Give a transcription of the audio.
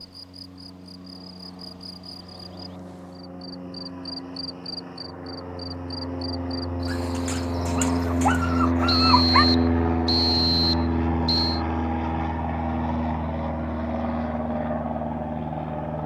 (no speech)